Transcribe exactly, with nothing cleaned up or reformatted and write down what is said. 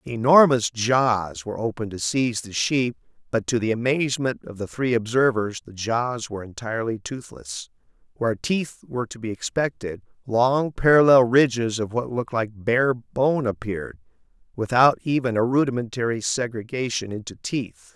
Enormous jaws were opened to seize the sheep, but to the amazement of the three observers, the jaws were entirely toothless. Where teeth were to be expected, long parallel ridges of what looked like bare bone appeared, without even a rudimentary segregation into teeth.